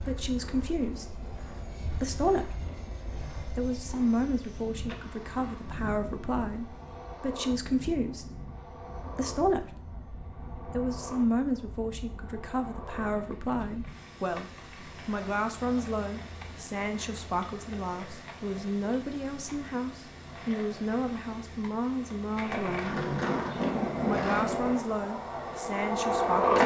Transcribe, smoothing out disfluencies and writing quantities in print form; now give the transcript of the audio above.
But she was confused, astonished. There was some moments before she could recover the power of reply. But she was confused, astonished. There was some moments before she could recover the power of reply. Well, my glass runs low, sand shall sparkle to the last. There was nobody else in the house, and there was no other house for miles and miles away. My glass runs low, sand shall sparkle to the last.